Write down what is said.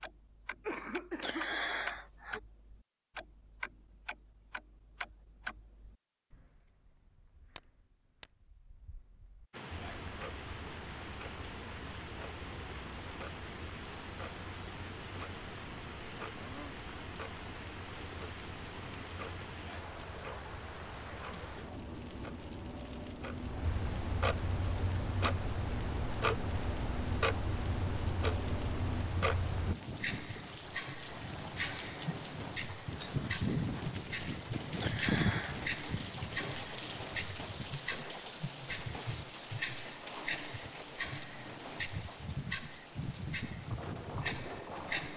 (no speech)